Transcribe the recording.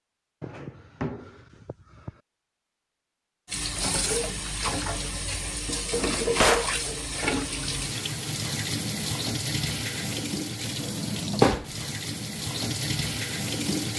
(no speech)